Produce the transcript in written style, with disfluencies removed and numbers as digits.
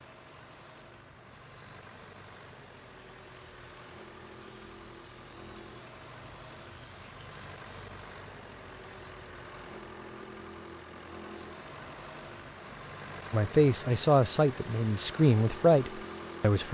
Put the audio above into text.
my face, I saw a sight that made me scream with fright. I was